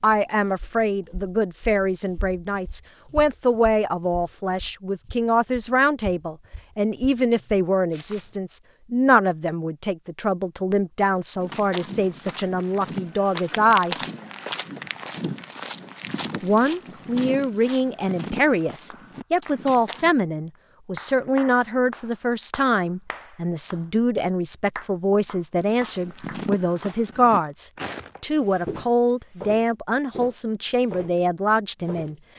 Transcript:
I am afraid the good fairies and brave knights went the way of all flesh with King Arthur's Round Table, and even if they were in existence, none of them would take the trouble to limp down so far to save such an unlucky dog as I." One clear, ringing, and imperious, yet withal feminine, was certainly not heard for the first time, and the subdued and respectful voices that answered were those of his guards. To what a cold, damp, unwholesome chamber they had lodged him in!